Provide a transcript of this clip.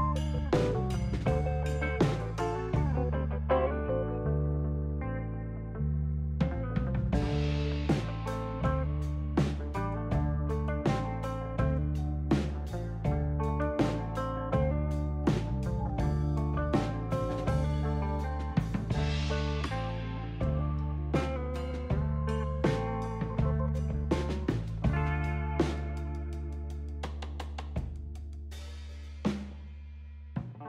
(no speech)